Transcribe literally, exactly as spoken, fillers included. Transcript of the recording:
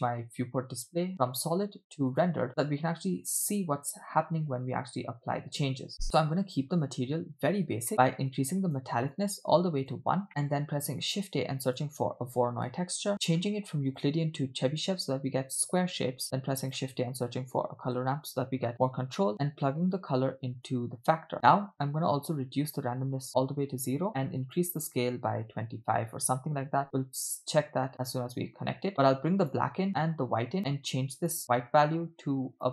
my viewport display from solid to rendered so that we can actually see what's happening when we actually apply the changes. So I'm going to keep the material very basic by increasing the metallicness all the way to one and then pressing Shift A and searching for a Voronoi texture, changing it from Euclidean to Chebyshev so that we get square shapes, then pressing Shift A and searching for a color ramp so that we get more control and plugging the color into the factor. Now I'm going to also reduce the randomness all the way to zero and increase the scale by twenty-five or something like that. We'll check that as soon as we connect it, but I'll bring the black in and the white in and change this white value to a